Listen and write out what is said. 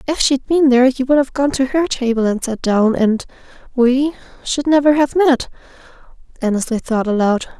If she'd been there, he would have gone to her table and sat down, and we should never have met. Annesley thought aloud.